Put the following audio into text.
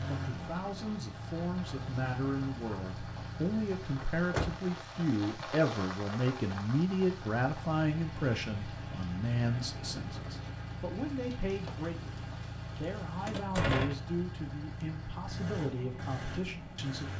Of the thousands of forms of matter in the world, only a comparatively few ever will make an immediate gratifying impression on man's senses. But when they pay greatly, their high value is due to the impossibility of competition.